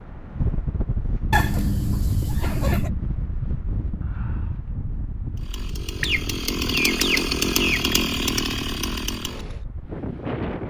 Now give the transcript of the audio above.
(no speech)